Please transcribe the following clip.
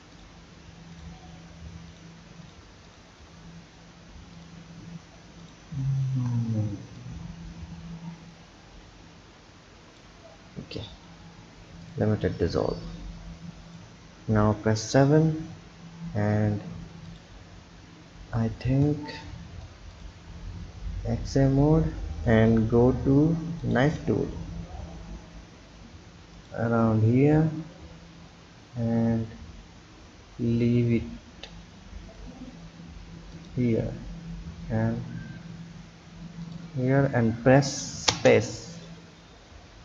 Okay, limited dissolve. Now press 7 and I think XA mode and go to knife tool around here and leave it here and here and press space.